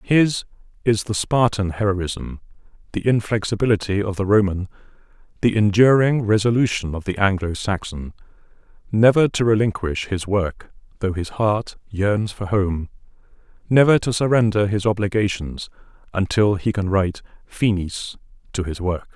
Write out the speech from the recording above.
His is the Spartan heroism, the inflexibility of the Roman, the enduring resolution of the Anglo-Saxon, never to relinquish his work, though his heart yearns for home, never to surrender his obligations until he can write finis to his work.